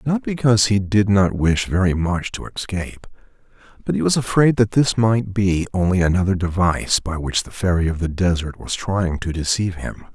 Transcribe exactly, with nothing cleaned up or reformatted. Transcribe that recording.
not because he did not wish very much to escape, but he was afraid that this might be only another device by which the fairy of the desert was trying to deceive him.